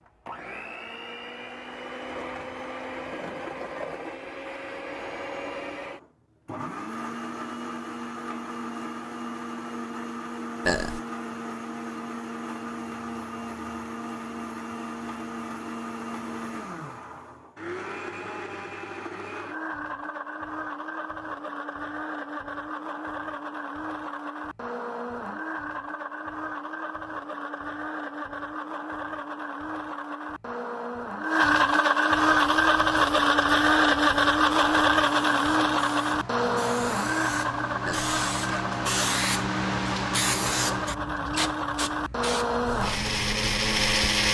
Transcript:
(no speech)